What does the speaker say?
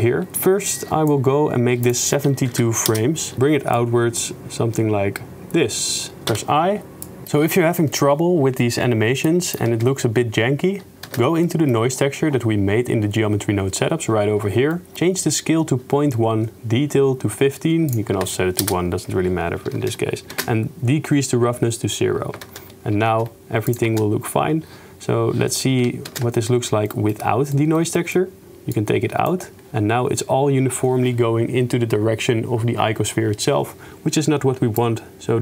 here. First, I will go and make this 72 frames. Bring it outwards, something like this. Press I. So if you're having trouble with these animations and it looks a bit janky, go into the noise texture that we made in the Geometry Node setups right over here. Change the scale to 0.1, detail to 15. You can also set it to 1, doesn't really matter in this case. And decrease the roughness to 0. And now everything will look fine. So let's see what this looks like without the noise texture. You can take it out. And now it's all uniformly going into the direction of the icosphere itself, which is not what we want. So